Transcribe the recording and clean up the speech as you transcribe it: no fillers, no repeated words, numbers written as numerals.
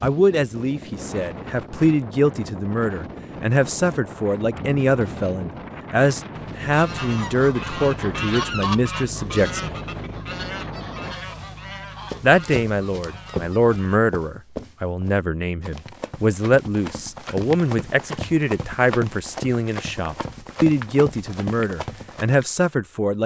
"I would as lief," he said, "have pleaded guilty to the murder, and have suffered for it like any other felon, as have to endure the torture to which my mistress subjects me." That day my lord murderer, I will never name him, was let loose. A woman was executed at Tyburn for stealing in a shop. "Pleaded guilty to the murder, and have suffered for it like